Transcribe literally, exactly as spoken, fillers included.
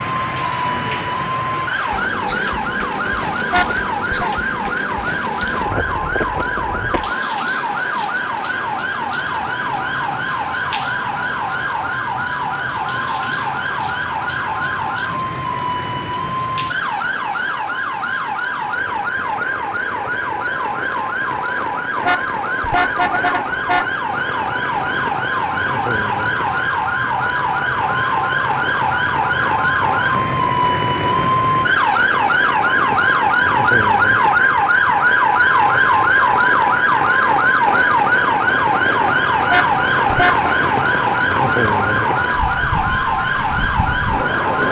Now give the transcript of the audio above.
(no speech)